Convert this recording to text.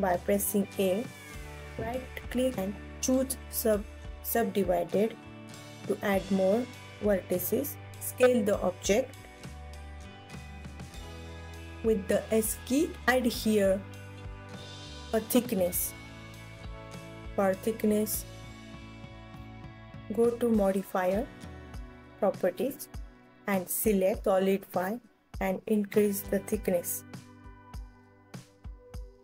by pressing A, right click and choose subdivided to add more vertices. Scale the object with the S key. Add here a thickness. For thickness, go to modifier, properties and select solidify and increase the thickness.